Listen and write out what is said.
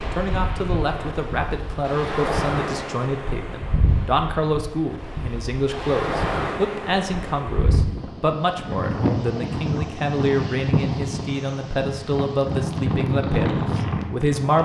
turning off to the left with a rapid clatter of hoofs on the disjointed pavement. Don Carlos Gould, in his English clothes, looked as incongruous, but much more at home than the kingly cavalier reining in his steed on the pedestal above the sleeping Leperos. With his